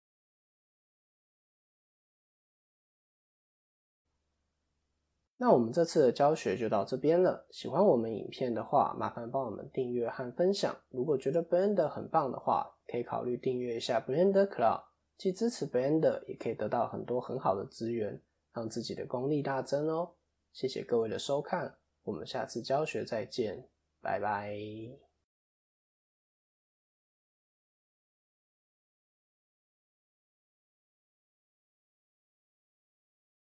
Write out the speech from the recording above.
那我们这次的教学就到这边了，喜欢我们影片的话，麻烦帮我们订阅和分享。如果觉得 Blender 很棒的话，可以考虑订阅一下 Blender Cloud， 既支持 Blender， 也可以得到很多很好的资源，让自己的功力大增哦。谢谢各位的收看，我们下次教学再见，拜拜。